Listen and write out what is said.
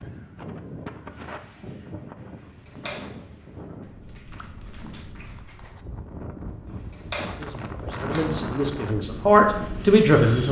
Sediments in this given support to be driven to